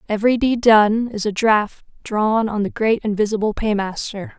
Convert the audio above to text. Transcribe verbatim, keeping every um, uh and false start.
Every deed done is a draft drawn on the great invisible paymaster.